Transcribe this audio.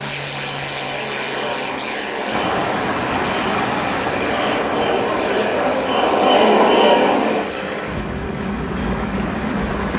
(no speech)